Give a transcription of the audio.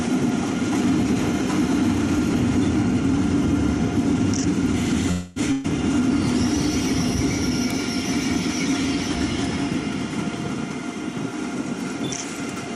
(no speech)